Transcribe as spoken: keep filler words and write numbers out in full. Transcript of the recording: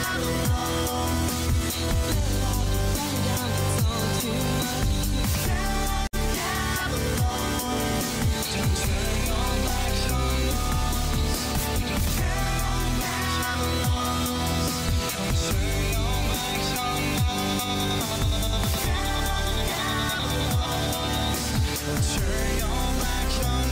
(no speech)